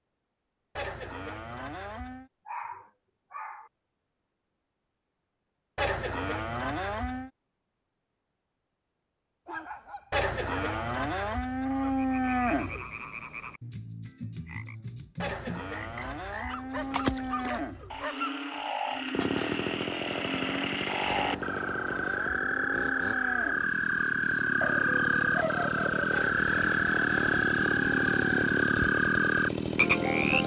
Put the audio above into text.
(no speech)